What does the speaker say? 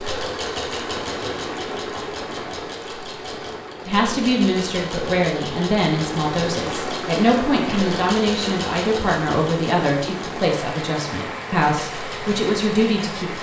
It has to be administered but rarely, and then in small doses. At no point can the domination of either partner over the other take the place of adjustment. House, which it was her duty to keep